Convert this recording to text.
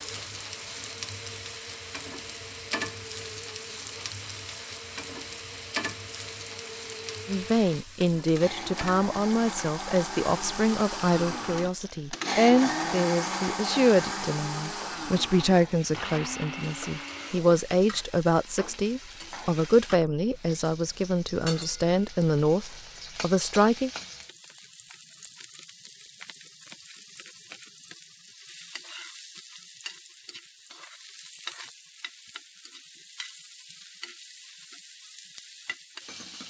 In vain endeavoured to palm on myself as the offspring of idle curiosity, and there was the assured denial which betokens a close intimacy. He was aged about 60, of a good family, as I was given to understand, in the north, of a striking